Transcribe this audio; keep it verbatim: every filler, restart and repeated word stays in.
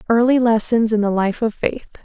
Early Lessons in the Life of Faith.